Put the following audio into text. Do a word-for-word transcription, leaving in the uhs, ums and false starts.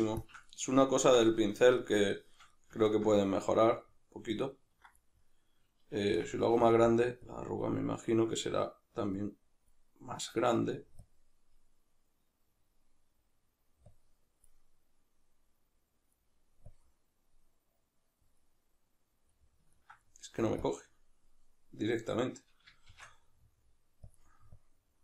Es una cosa del pincel que creo que pueden mejorar un poquito. Eh, si lo hago más grande, la arruga me imagino que será también más grande. Es que no me coge directamente.